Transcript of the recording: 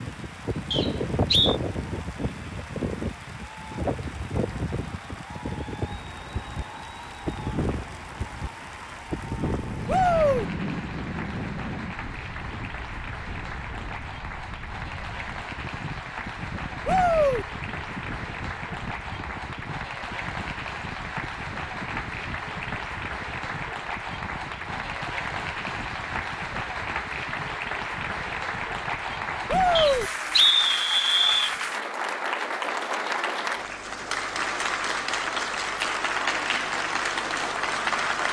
(no speech)